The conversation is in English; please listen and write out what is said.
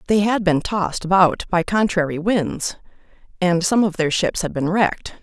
They had been tossed about by contrary winds, and some of their ships had been wrecked,